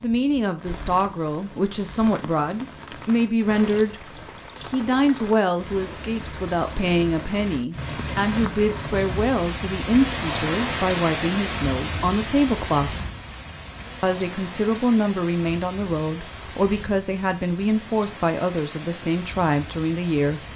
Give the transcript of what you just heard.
The meaning of this doggerel, which is somewhat broad, may be rendered: he dines well who escapes without paying a penny, and who bids farewell to the innkeeper by wiping his nose on the tablecloth. Because a considerable number remained on the road, or because they had been reinforced by others of the same tribe during the year,